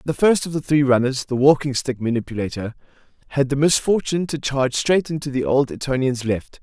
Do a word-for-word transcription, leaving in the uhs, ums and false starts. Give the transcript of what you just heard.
The first of the three runners, the walking stick manipulator, had the misfortune to charge straight into the old Etonian's left,